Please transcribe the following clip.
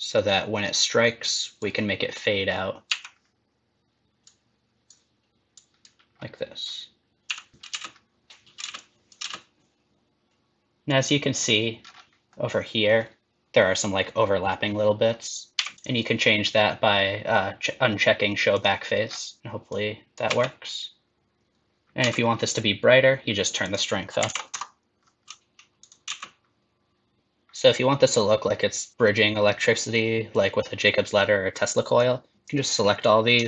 so that when it strikes, we can make it fade out like this. And as you can see over here, there are some like overlapping little bits, and you can change that by unchecking show backface, and hopefully that works. And if you want this to be brighter, you just turn the strength up. So if you want this to look like it's bridging electricity, like with a Jacob's ladder or a Tesla coil, you can just select all these